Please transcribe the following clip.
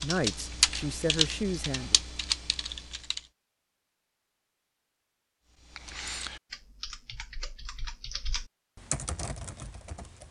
Nights, she set her shoes handy.